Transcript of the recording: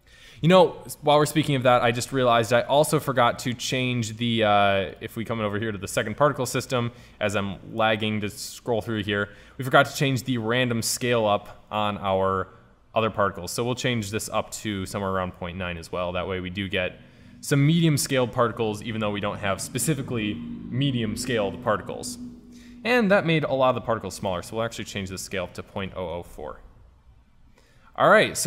You know, while we're speaking of that, I just realized I also forgot to change the, if we come over here to the second particle system, as I'm lagging to scroll through here, we forgot to change the random scale up on our other particles. So we'll change this up to somewhere around 0.9 as well. That way we do get some medium scaled particles, even though we don't have specifically medium scaled particles. And that made a lot of the particles smaller, so we'll actually change the scale up to 0.004. All right, so